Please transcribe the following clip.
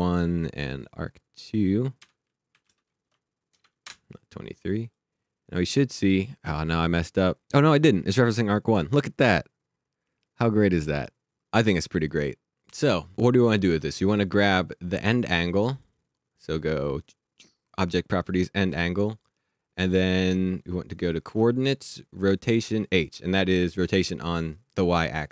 1 and arc2. Not 23. Now we should see. Oh, no, I messed up. Oh, no, I didn't. It's referencing arc1. Look at that. How great is that? I think it's pretty great. So what do we want to do with this? You want to grab the end angle. So go object properties, end angle. And then you want to go to coordinates, rotation H. And that is rotation on the y-axis.